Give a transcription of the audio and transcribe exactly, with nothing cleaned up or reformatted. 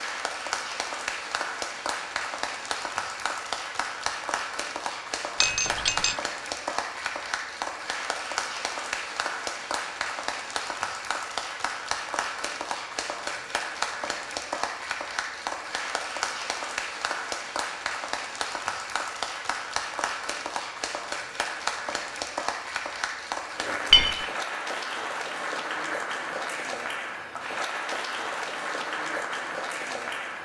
(no speech)